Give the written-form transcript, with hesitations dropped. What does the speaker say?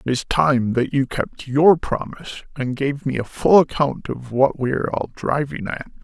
It is time that you kept your promise and gave me a full account of what we are all driving at.